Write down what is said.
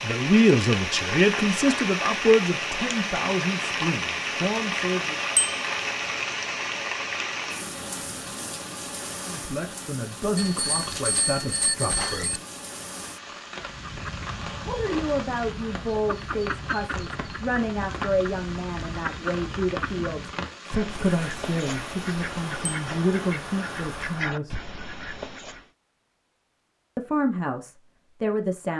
The wheels of the chariot consisted of upwards of 10,000 springs, drawn filled with complex than a dozen clocks like that of Strasbourg. What are you about, you bold-faced hussies, running after a young man in that way through the fields? Such could I say, sitting upon some political seat for Charles. The farmhouse. There were the sounds